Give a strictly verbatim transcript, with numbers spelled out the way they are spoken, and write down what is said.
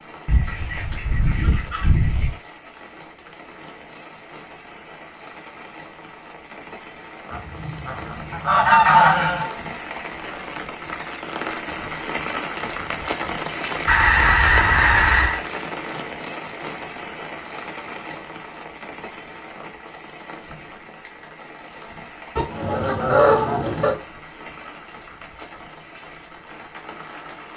(no speech)